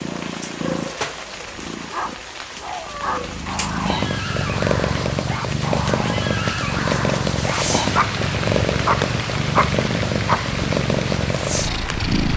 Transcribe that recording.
(no speech)